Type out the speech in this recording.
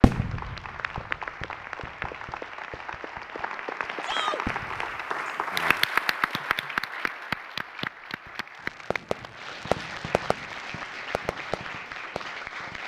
(no speech)